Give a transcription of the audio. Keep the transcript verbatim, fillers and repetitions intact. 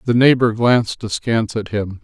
The neighbor glanced askance at him.